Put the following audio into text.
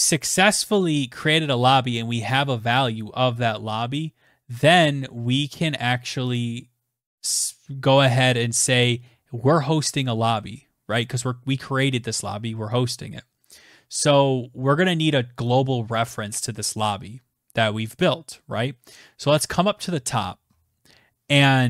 successfully created a lobby and we have a value of that lobby, then we can actually go ahead and say we're hosting a lobby, right? Because we created this lobby, we're hosting it. So we're going to need a global reference to this lobby that we've built, right? So let's come up to the top, and